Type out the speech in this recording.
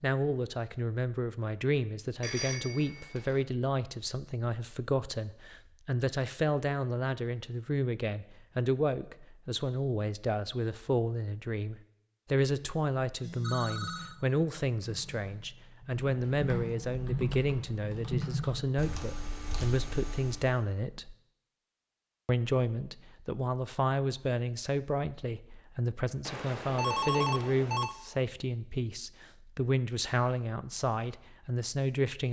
Now all that I can remember of my dream is that I began to weep for very delight of something I have forgotten, and that I fell down the ladder into the room again, and awoke, as one always does with a fall in a dream. There is a twilight of the mind, when all things are strange, and when the memory is only beginning to know that it has got a notebook, and must put things down in it. For enjoyment, that while the fire was burning so brightly, and the presence of my father filling the room with safety and peace, the wind was howling outside, and the snow drifting